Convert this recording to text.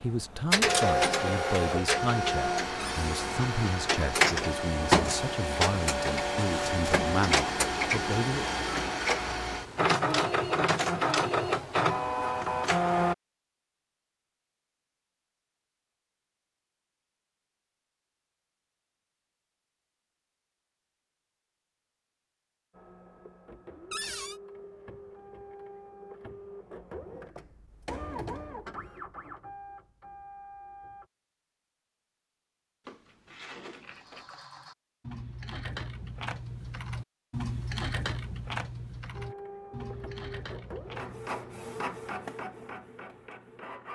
He was tied fast in a baby's high chair and was thumping his chest with his wings in such a violent and ill-tempered manner that